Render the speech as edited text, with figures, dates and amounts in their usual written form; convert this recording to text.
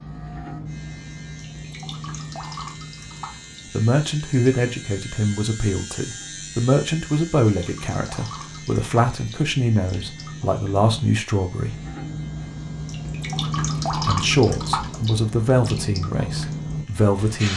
The merchant who had educated him was appealed to. The merchant was a bow-legged character, with a flat and cushiony nose, like the last new strawberry, and shorts, and was of the velveteen race. Velveteen